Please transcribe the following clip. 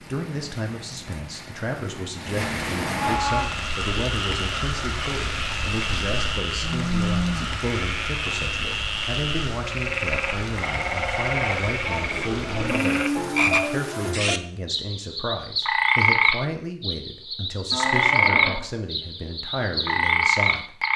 During this time of suspense, the travelers were subjected to complete suffering, for the weather was intensely cold, and they possessed but a scanty allowance of clothing fit for such work. Having been watching the camp during the night and finding the right man fully armed and carefully guarding against any surprise, they had quietly waited until suspicion of their proximity had been entirely laid aside.